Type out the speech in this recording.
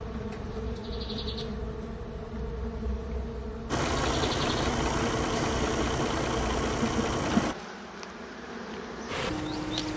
(no speech)